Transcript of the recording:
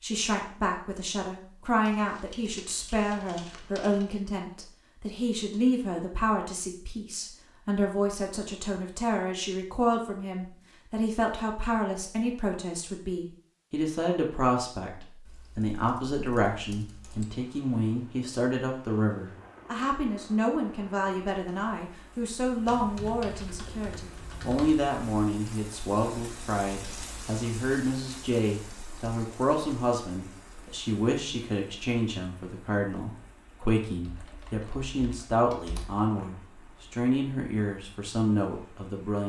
She shrank back with a shudder, crying out that he should spare her own contempt, that he should leave her the power to seek peace, and her voice had such a tone of terror as she recoiled from him that he felt how powerless any protest would be. He decided to prospect in the opposite direction, and taking wing, he started up the river. A happiness no one can value better than I, who so long wore it in security. Only that morning he had swelled with pride as he heard Mrs. J. tell her quarrelsome husband that she wished she could exchange him for the cardinal. Quaking, yet pushing stoutly onward, straining her ears for some note of the brilliant